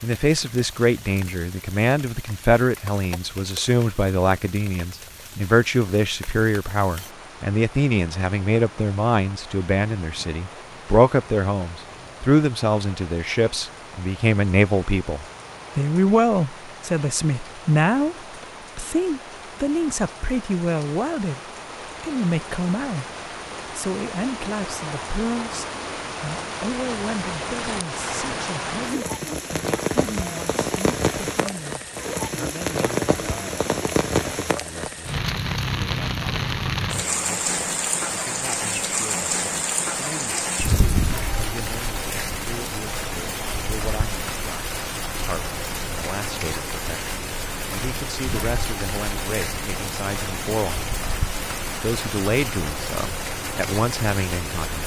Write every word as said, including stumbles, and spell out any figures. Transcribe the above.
In the face of this great danger, the command of the Confederate Hellenes was assumed by the Lacedaemonians in virtue of their superior power, and the Athenians, having made up their minds to abandon their city, broke up their homes, threw themselves into their ships, and became a naval people. "Very well," said the smith. "Now, I think the links are pretty well welded, and you may come out." So he unclasped the pearls, and over went the devil in such a heavy see the rest of the Hellenic race taking sides in the quarrel. Those who delayed doing so, at once having in common